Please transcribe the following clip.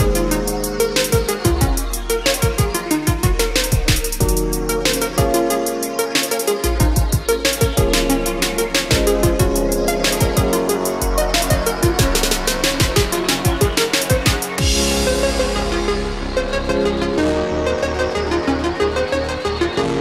(no speech)